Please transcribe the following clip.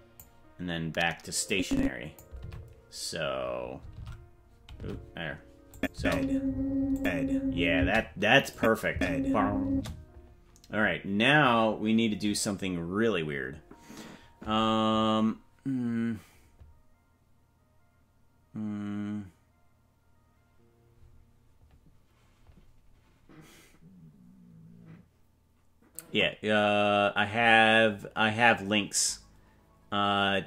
And then back to stationary. So... Oop, there. So... Bed. Yeah, that's perfect. Bed. Alright, now we need to do something really weird. Yeah, I have links to